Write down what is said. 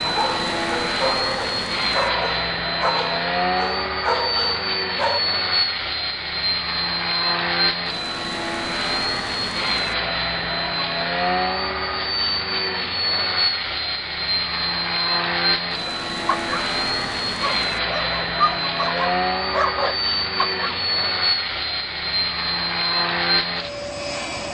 (no speech)